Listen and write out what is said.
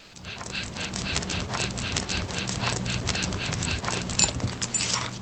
(no speech)